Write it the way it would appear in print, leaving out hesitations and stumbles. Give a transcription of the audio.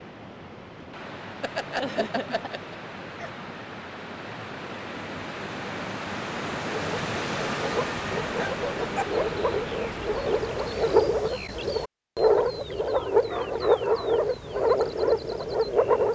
(no speech)